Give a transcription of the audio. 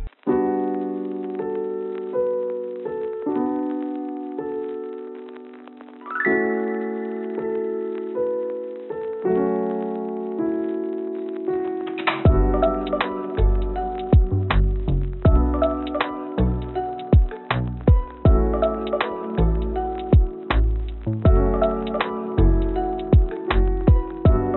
(no speech)